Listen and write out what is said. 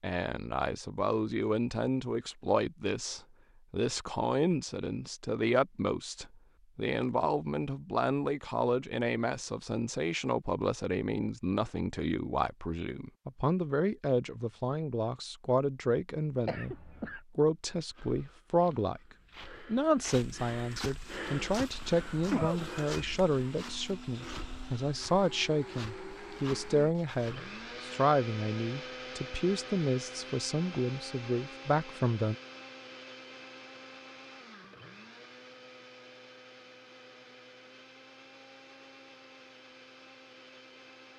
And I suppose you intend to exploit this coincidence to the utmost. The involvement of Blandly College in a mess of sensational publicity means nothing to you, I presume." Upon the very edge of the flying blocks squatted Drake and Ventnor, grotesquely frog-like. "Nonsense," I answered, and tried to check the involuntary shuddering that shook me. As I saw it shake him, he was staring ahead, striving, I knew, to pierce the mists for some glimpse of Ruth back from them.